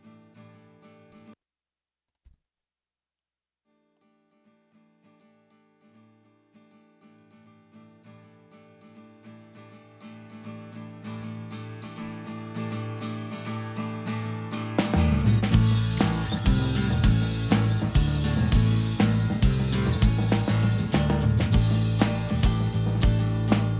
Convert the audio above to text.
(no speech)